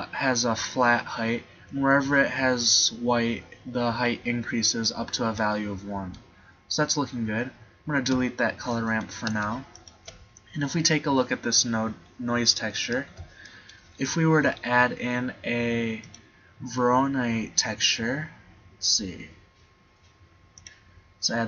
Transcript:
has a flat height, and wherever it has white, the height increases up to a value of 1. So that's looking good. I'm going to delete that color ramp for now. And if we take a look at this noise texture, if we were to add in a Voronoi texture, let's see. Let's add